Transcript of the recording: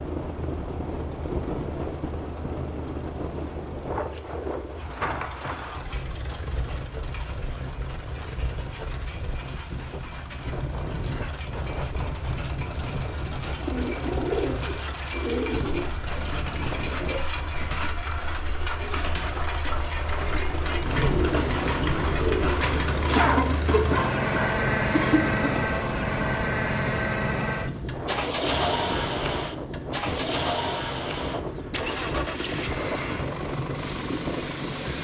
(no speech)